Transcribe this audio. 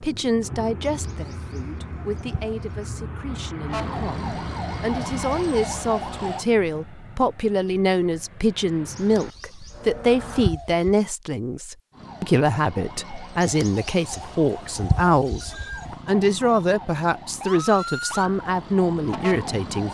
Pigeons digest their food with the aid of a secretion in the crop, and it is on this soft material, popularly known as pigeon's milk, that they feed their nestlings. Particular habit, as in the case of hawks and owls, and is rather perhaps the result of some abnormally irritating